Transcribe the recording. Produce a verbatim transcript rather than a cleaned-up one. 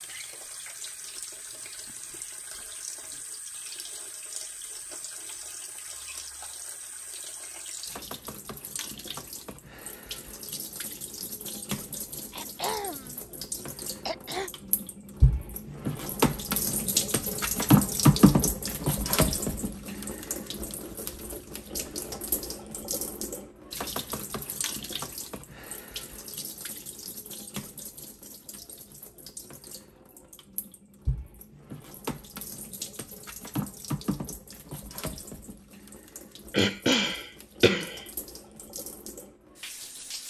(no speech)